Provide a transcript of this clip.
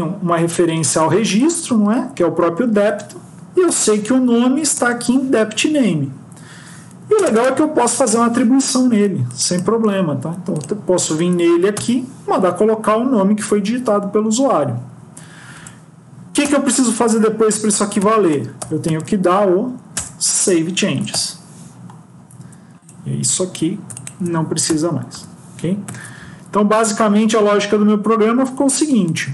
uma referência ao registro, não é? Que é o próprio débito, e eu sei que o nome está aqui em debt name. E o legal é que eu posso fazer uma atribuição nele, sem problema, tá? Então eu posso vir nele aqui, mandar colocar o nome que foi digitado pelo usuário. O que eu preciso fazer depois para isso aqui valer? Eu tenho que dar o Save Changes. E isso aqui não precisa mais, ok? Então basicamente a lógica do meu programa ficou o seguinte: